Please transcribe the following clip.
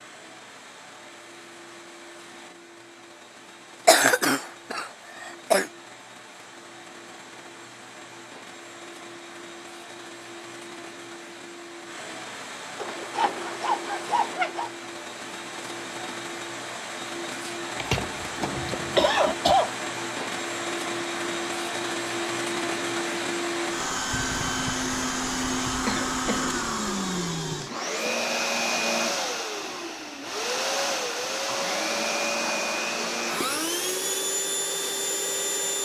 (no speech)